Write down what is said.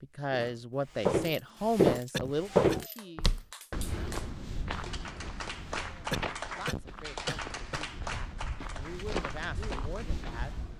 because what they say at home is a little bit of cheese. Lots of great things. We wouldn't have asked for more than that.